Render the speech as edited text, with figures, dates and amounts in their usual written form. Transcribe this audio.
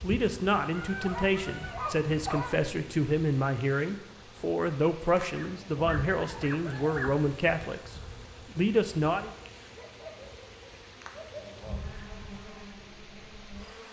"Lead us not into temptation," said his confessor to him in my hearing, for, though Prussians, the Von Harrelsteins were Roman Catholics. "Lead us not